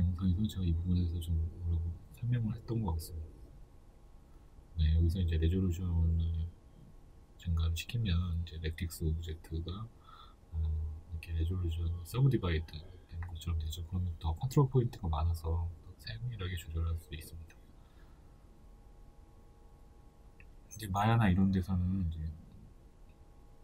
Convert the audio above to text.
영상에서 제가 이 부분에서 좀 설명을 했던 것 같습니다. 네, 여기서 이제 레졸루션을 증가를 시키면 이제 렉틱스 오브젝트가 이렇게 레졸루션 서브디바이드 되는 것처럼 되죠. 그러면 더 컨트롤 포인트가 많아서 더 세밀하게 조절할 수 있습니다. 이제 마야나 이런 데서는 이제